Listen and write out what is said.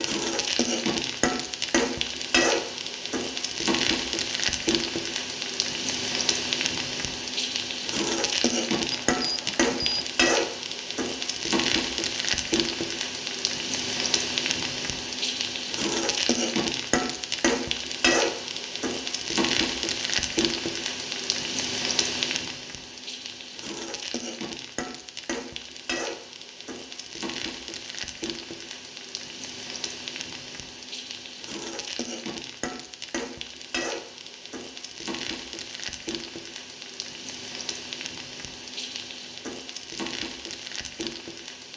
(no speech)